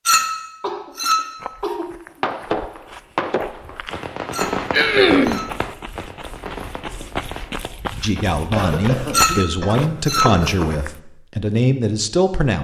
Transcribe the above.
Giovanni is one to conjure with, and a name that is still pronounced